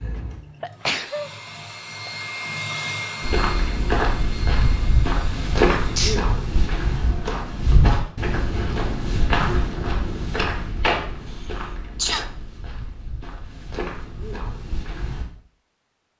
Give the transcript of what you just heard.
(no speech)